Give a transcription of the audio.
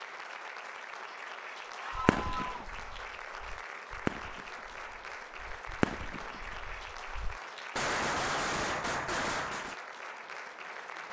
(no speech)